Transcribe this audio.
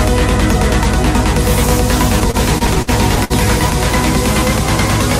(no speech)